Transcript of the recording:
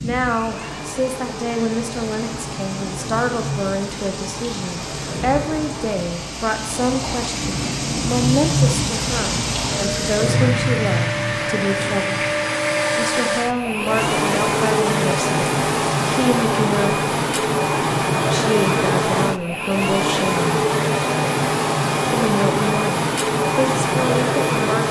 Now, since that day when Mr. Lennox came and startled her into a decision, every day brought some question, momentous to her and to those whom she loved, to be troubled. Mr. Hale and Margaret knelt by the fireside, he looking up, she bowed down in humble shame. In the morning, please look at Margaret.